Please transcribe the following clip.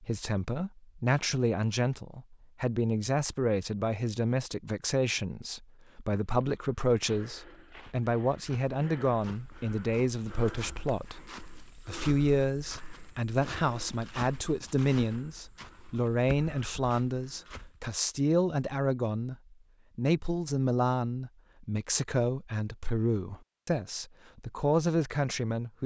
His temper, naturally ungentle, had been exasperated by his domestic vexations, by the public reproaches, and by what he had undergone in the days of the Popish plot. A few years, and that house might add to its dominions Lorraine and Flanders, Castile and Aragon, Naples and Milan, Mexico and Peru. The cause of his countrymen, who